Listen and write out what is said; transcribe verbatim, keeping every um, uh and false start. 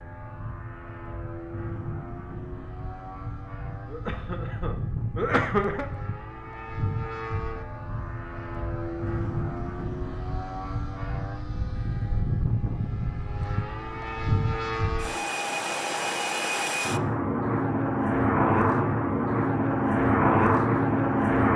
(no speech)